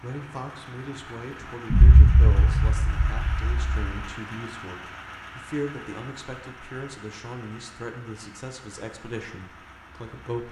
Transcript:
Reddy Fox made his way toward the ridge of hills less than a half-day's journey to the eastward. He feared that the unexpected appearance of the Shawnees threatened the success of his expedition. Like a boat